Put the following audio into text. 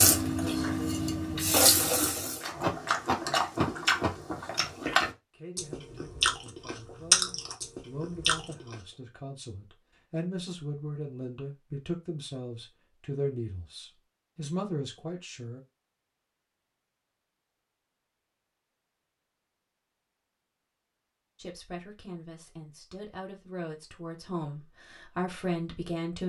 Katie had a roamed about the house disconsolate, and Mrs. Woodward and Linda betook themselves to their needles. His mother is quite sure Chip spread her canvas and stood out of the roads towards home. Our friend began to